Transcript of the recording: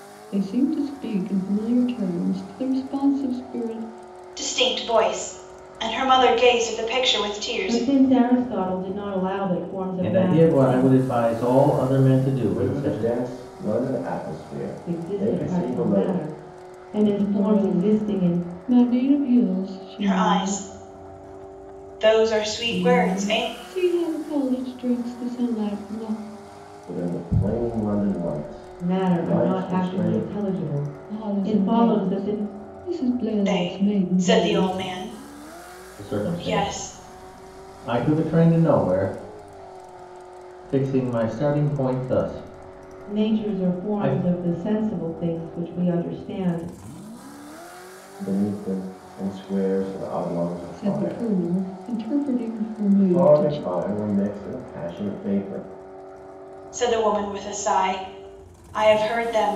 They seemed to speak in familiar terms to the responsive spirit. Distinct voice, and her mother gazed at the picture with tears. But since Aristotle did not allow the forms of matter. And I did what I would advise all other men to do. With the dense northern atmosphere, existed parts of matter, and in forms existing in magnetic hills. Her eyes. Those are sweet words, ain't? See how the foliage drinks the sunlight from the... Within the plain London lights. Matter are not actually intelligible. It follows that the... Mrs. Blair said the old man. Yes. I took a train to nowhere, fixing my starting point thus. Natures are forms of the sensible things which we understand. Beneath them, in squares and oblongs of fire. Said the Colonel, interpreting her mood. Fog and fire were mixed in a passionate vapor. Said the woman with a sigh. I have heard them